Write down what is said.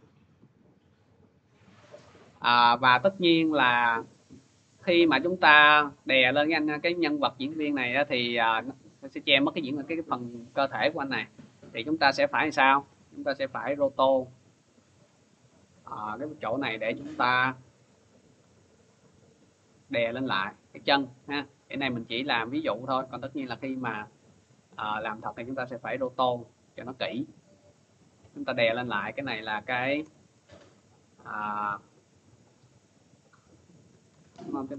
Và tất nhiên là khi mà chúng ta đè lên cái nhân vật diễn viên này thì nó sẽ che mất cái phần cơ thể của anh này. Thì chúng ta sẽ phải làm sao? Chúng ta sẽ phải roto cái chỗ này để chúng ta đè lên lại cái chân ha. Cái này mình chỉ làm ví dụ thôi, còn tất nhiên là khi mà làm thật thì chúng ta sẽ phải roto cho nó kỹ. Chúng ta đè lên lại, cái này là cái